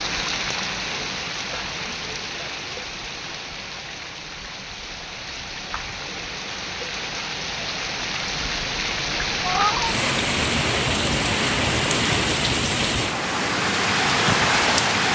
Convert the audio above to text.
(no speech)